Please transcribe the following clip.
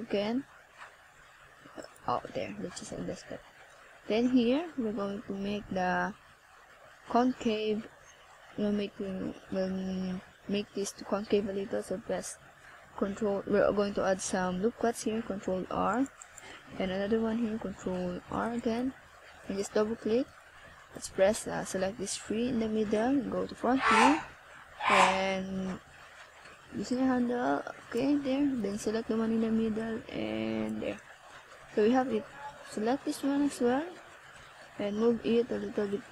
again. Oh, there, let's just end the step. Then here we're going to make the concave. We'll make this to concave a little, so press Control. We're going to add some loop cuts here, Control R, and another one here, Control R again, and just double click. Let's press select this tree in the middle, go to front view, and using a handle, okay, there, then select the one in the middle, and there. So we have it. Select this one as well and move it a little bit